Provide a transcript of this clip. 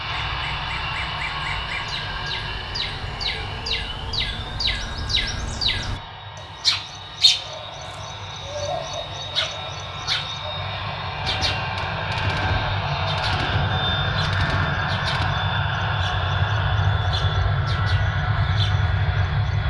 (no speech)